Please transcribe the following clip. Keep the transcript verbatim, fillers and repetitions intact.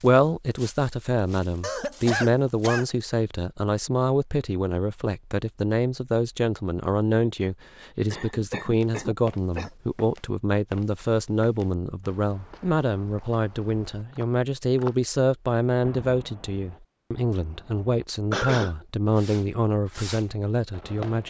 Well, it was that affair, madam. These men are the ones who saved her, and I smile with pity when I reflect that if the names of those gentlemen are unknown to you, it is because the queen has forgotten them, who ought to have made them the first noblemen of the realm." "Madam," replied De Winter, "your majesty will be served by a man devoted to you, from England, and waits in the parlour, demanding the honour of presenting a letter to your majesty."